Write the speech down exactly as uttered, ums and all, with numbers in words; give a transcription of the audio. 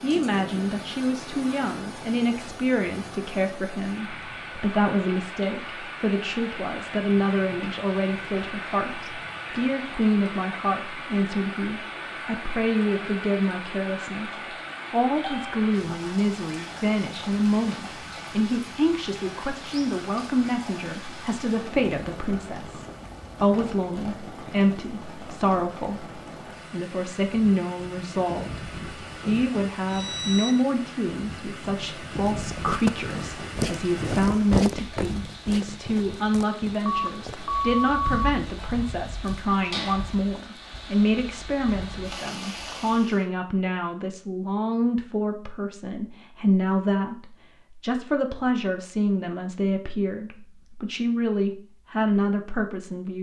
He imagined that she was too young and inexperienced to care for him, but that was a mistake, for the truth was that another image already filled her heart. "Dear Queen of my heart," answered he, "I pray you will forgive my carelessness." All his gloom and misery vanished in a moment, and he anxiously questioned the welcome messenger as to the fate of the princess. All was lonely, empty, sorrowful, and the forsaken gnome resolved he would have no more dealings with such false creatures as he had found them to be. These two unlucky ventures did not prevent the princess from trying once more, and made experiments with them, conjuring up now this longed-for person, and now that, just for the pleasure of seeing them as they appeared. But she really had another purpose in view.